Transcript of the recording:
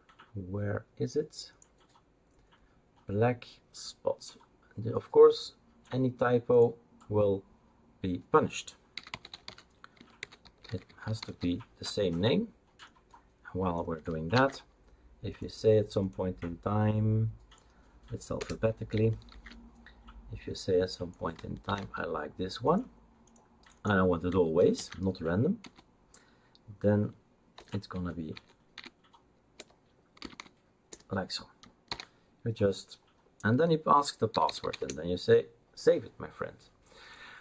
Where is it? Black spots. And of course, any typo will be punished. It has to be the same name. While we're doing that, if you say at some point in time, it's alphabetically. If you say at some point in time, I like this one, and I want it always, not random, then it's gonna be like so. You just, and then you ask the password, and then you say, save it, my friend.